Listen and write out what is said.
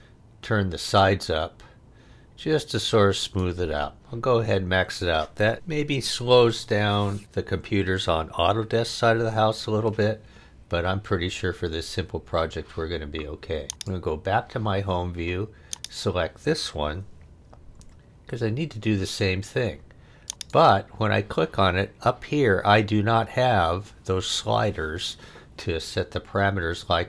turn the sides up just to sort of smooth it out. I'll go ahead and max it out. That maybe slows down the computers on Autodesk side of the house a little bit, but I'm pretty sure for this simple project we're going to be okay. I'm going to go back to my home view, select this one, because I need to do the same thing. But when I click on it, up here I do not have those sliders to set the parameters like